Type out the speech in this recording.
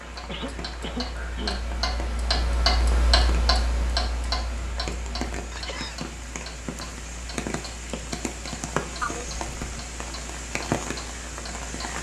(no speech)